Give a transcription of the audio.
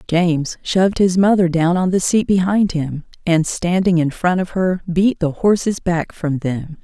James shoved his mother down on the seat behind him and, standing in front of her, beat the horses back from them.